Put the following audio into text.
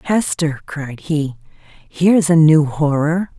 "Hester," cried he, "here's a new horror.